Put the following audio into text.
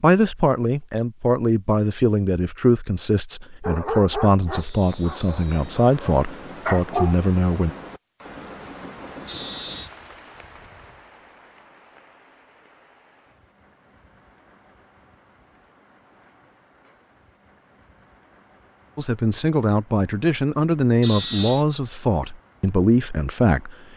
By this partly, and partly by the feeling that if truth consists in a correspondence of thought with something outside thought, thought can never now win. Have been singled out by tradition under the name of laws of thought in belief and fact,